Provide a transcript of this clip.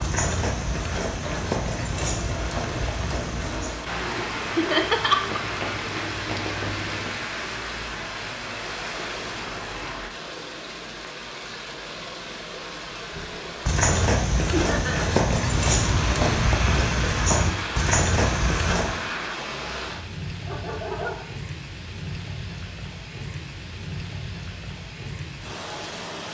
(no speech)